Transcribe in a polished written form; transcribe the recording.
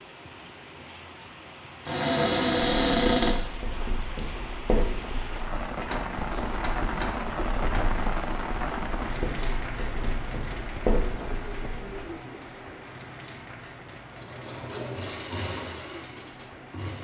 (no speech)